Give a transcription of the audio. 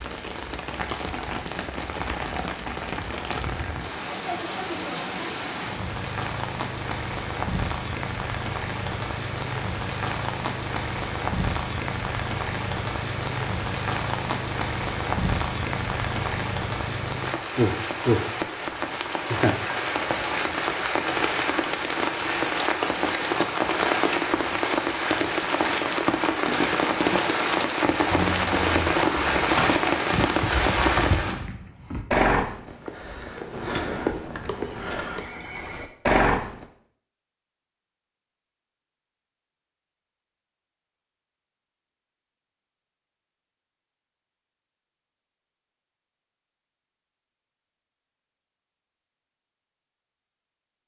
Bisa.